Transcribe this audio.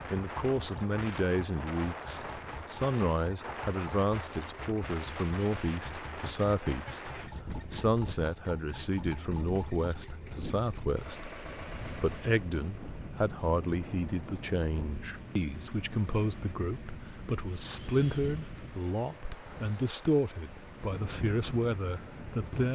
In the course of many days and weeks, sunrise had advanced its quarters from northeast to southeast. Sunset had receded from northwest to southwest, but Egdon had hardly heeded the change. These which composed the group, but was splintered, lopped, and distorted by the fierce weather that then